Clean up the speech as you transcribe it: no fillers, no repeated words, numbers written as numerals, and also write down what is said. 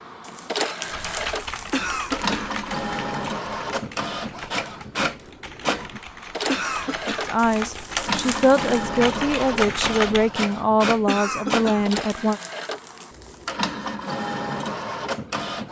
Eyes. She felt as guilty as if she were breaking all the laws of the land at once.